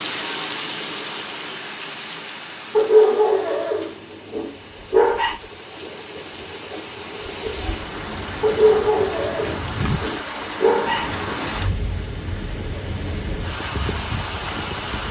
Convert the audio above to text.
(no speech)